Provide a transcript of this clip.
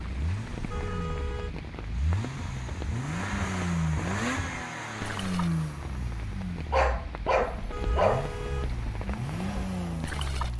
(no speech)